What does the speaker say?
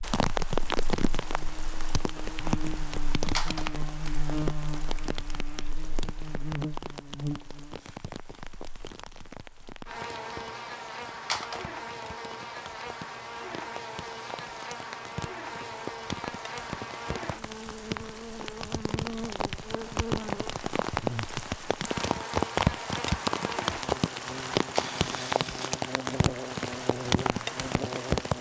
(no speech)